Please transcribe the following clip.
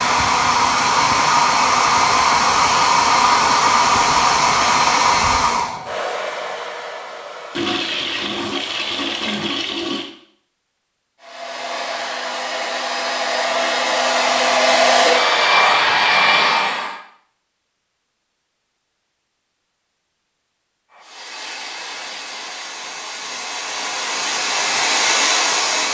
(no speech)